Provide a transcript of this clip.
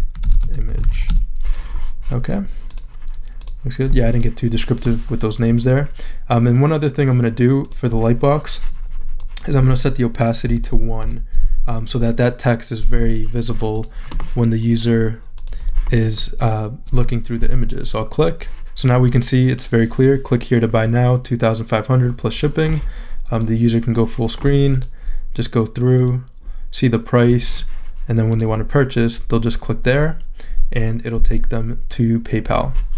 image. Okay, looks good. Yeah, I didn't get too descriptive with those names there. And one other thing I'm going to do for the lightbox is I'm going to set the opacity to 1 so that text is very visible when the user is looking through the images. So I'll click. So now we can see it's very clear. Click here to buy now, 2,500 plus shipping. The user can go full screen, just go through, see the price, and then when they want to purchase, they'll just click there and it'll take them to PayPal.